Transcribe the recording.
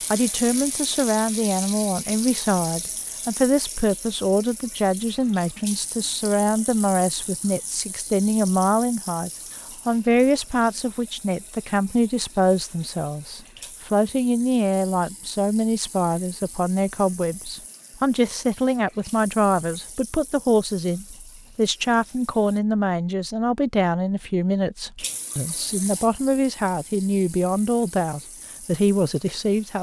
I determined to surround the animal on every side, and for this purpose ordered the judges and matrons to surround the morass with nets extending a mile in height, on various parts of which net the company disposed themselves, floating in the air like so many spiders upon their cobwebs. On just settling up with my drivers, would put the horses in. There's chaff and corn in the mangers, and I'll be down in a few minutes. In the bottom of his heart he knew beyond all doubt that he was a deceived husband.